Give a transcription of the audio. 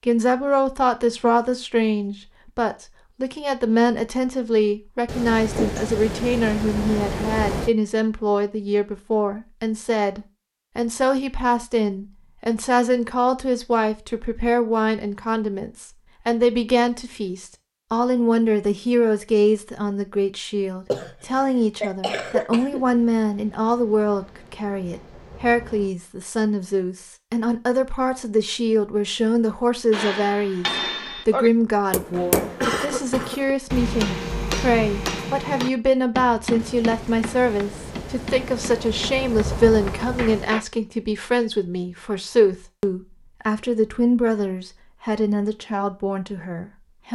Genzaburo thought this rather strange, but, looking at the man attentively, recognized him as a retainer whom he had had in his employ the year before, and said. And so he passed in, and Sazen called to his wife to prepare wine and condiments, and they began to feast. All in wonder the heroes gazed on the great shield, telling each other that only one man in all the world could carry it, Heracles, the son of Zeus. And on other parts of the shield were shown the horses of Ares, the grim god of war. But this is a curious meeting. Pray, what have you been about since you left my service? To think of such a shameless villain coming and asking to be friends with me, forsooth. After the twin brothers had another child born to her,